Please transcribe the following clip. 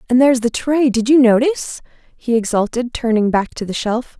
And there's the tray, did you notice? He exulted, turning back to the shelf.